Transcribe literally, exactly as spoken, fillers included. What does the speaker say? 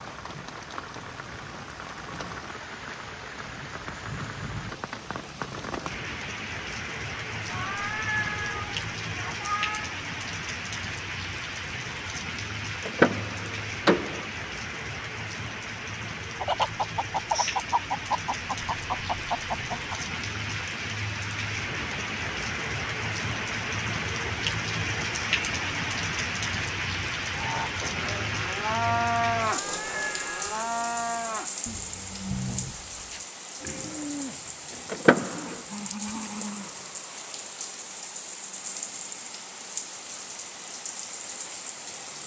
(no speech)